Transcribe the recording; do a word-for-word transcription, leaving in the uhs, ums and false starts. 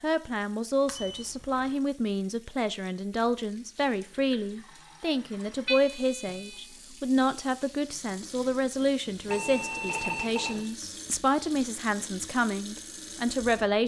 Her plan was also to supply him with means of pleasure and indulgence very freely, thinking that a boy of his age would not have the good sense or the resolution to resist these temptations. In spite of Missus Hanson's coming, and her revelation